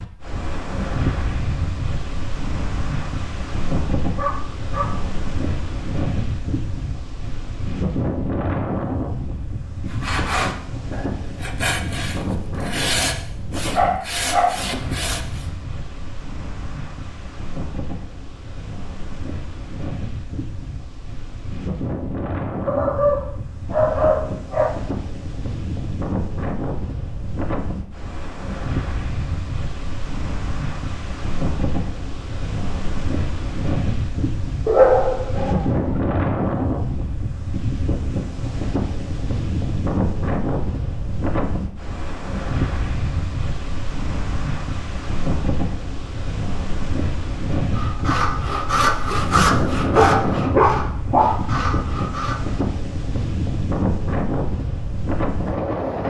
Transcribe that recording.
(no speech)